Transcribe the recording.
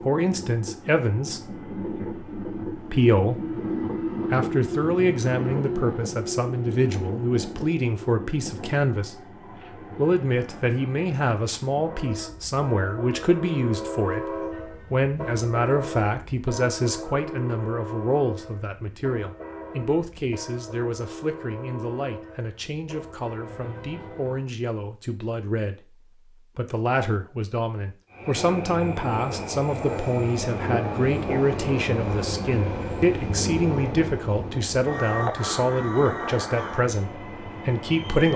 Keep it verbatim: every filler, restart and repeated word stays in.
For instance, Evans, P O, after thoroughly examining the purpose of some individual who is pleading for a piece of canvas, will admit that he may have a small piece somewhere which could be used for it, when, as a matter of fact, he possesses quite a number of rolls of that material. In both cases, there was a flickering in the light and a change of color from deep orange yellow to blood red, but the latter was dominant. For some time past, some of the ponies have had great irritation of the skin, it exceedingly difficult to settle down to solid work just at present, and keep putting